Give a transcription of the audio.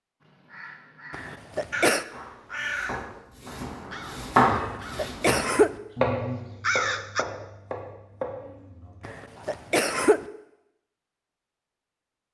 (no speech)